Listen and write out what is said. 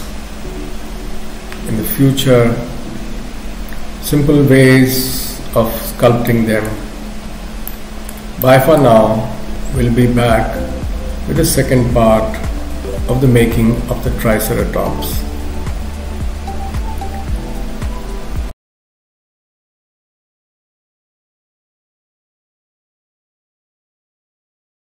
in the future, simple ways of sculpting them. Bye for now. We'll be back with the second part of the making of the Triceratops.